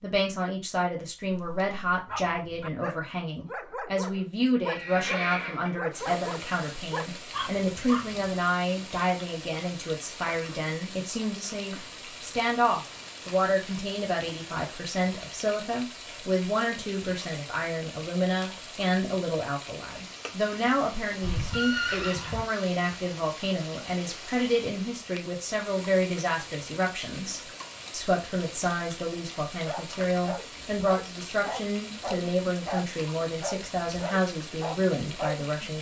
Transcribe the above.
The banks on each side of the stream were red-hot, jagged, and overhanging. As we viewed it rushing out from under its ebon counterpane, and in the twinkling of an eye diving again into its fiery den, it seemed to say, "Stand off." The water contained about 85% of silica, with 1 or 2% of iron, alumina, and a little alkali. Though now apparently extinct, it was formerly an active volcano and is credited in history with several very disastrous eruptions. Swept from its sides the loose volcanic material, and brought destruction to the neighboring country, more than 6,000 houses being ruined by the rushing